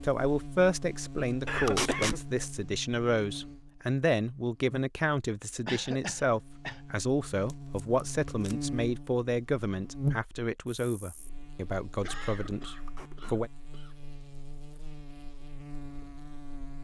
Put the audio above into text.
So I will first explain the cause whence this sedition arose, and then will give an account of the sedition itself, as also of what settlements made for their government after it was over, about God's providence. For when